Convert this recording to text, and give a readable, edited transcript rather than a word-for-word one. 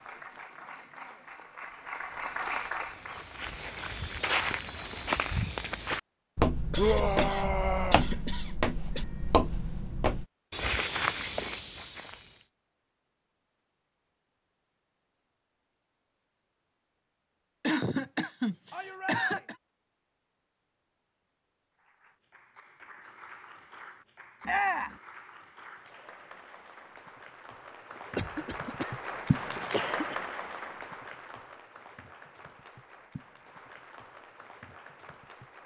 Are you ready? Yeah.